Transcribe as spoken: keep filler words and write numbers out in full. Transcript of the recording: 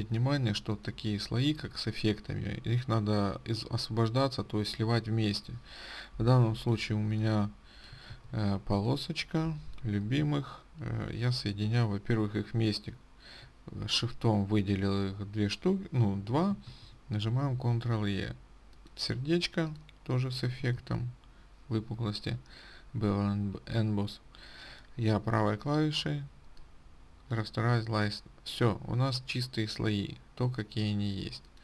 Внимание, что такие слои, как с эффектами, их надо освобождаться, то есть сливать вместе. В данном случае у меня э, полосочка любимых. Э, я соединяю, во-первых, их вместе. Шифтом выделил их две штуки, ну два. Нажимаем контрол е. Сердечко тоже с эффектом выпуклости. Bevel Emboss. Я правой клавишей расстараюсь. Все, у нас чистые слои, то какие они есть.